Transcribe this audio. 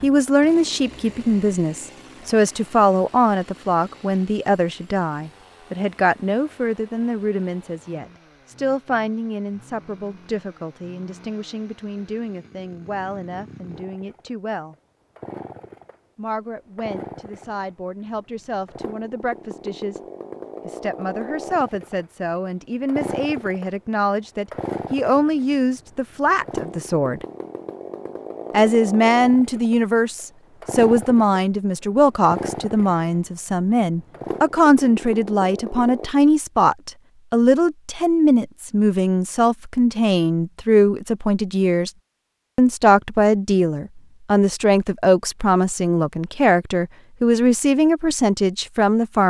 He was learning the sheep-keeping business, so as to follow on at the flock when the other should die, but had got no further than the rudiments as yet, still finding an insuperable difficulty in distinguishing between doing a thing well enough and doing it too well. Margaret went to the sideboard and helped herself to one of the breakfast dishes. His stepmother herself had said so, and even Miss Avery had acknowledged that he only used the flat of the sword. As is man to the universe, so was the mind of Mr. Wilcox to the minds of some men, a concentrated light upon a tiny spot, a little 10 minutes moving self-contained through its appointed years, and stocked by a dealer, on the strength of Oak's promising look and character, who was receiving a percentage from the farm